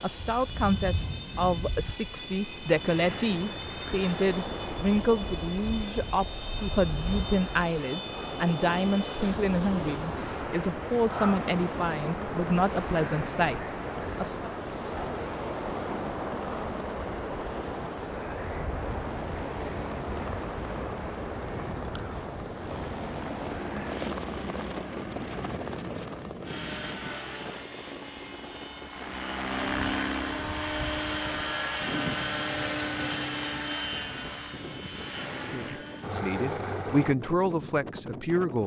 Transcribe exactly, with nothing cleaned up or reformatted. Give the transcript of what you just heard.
A stout countess of sixty, décolleté, painted, wrinkled with rouge up to her drooping eyelids, and diamonds twinkling in her wig, is wholesome and edifying, but not a pleasant sight. A needed, we can twirl the flecks of pure gold.